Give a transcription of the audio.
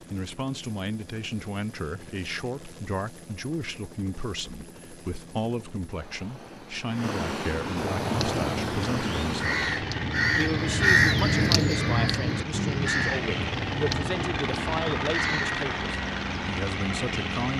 In response to my invitation to enter, a short, dark, Jewish-looking person with olive complexion, shiny black hair and black moustache presented himself. We were received with much kindness by our friends Mr. and Mrs. Ulrich, who were presented with a file of late English papers. He has been such a kind